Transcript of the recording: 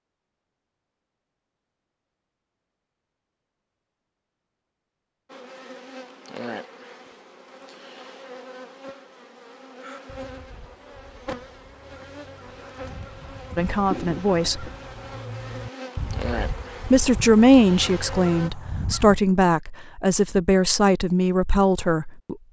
All right. And confident voice. All right. "Mr. Germain!" she exclaimed, starting back as if the bare sight of me repelled her.